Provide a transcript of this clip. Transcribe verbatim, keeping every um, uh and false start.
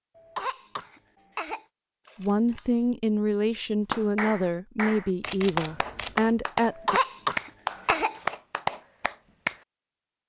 One thing in relation to another may be evil, and at the